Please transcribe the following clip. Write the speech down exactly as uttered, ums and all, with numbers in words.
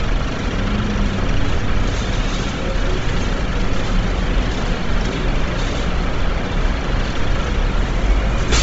(no speech)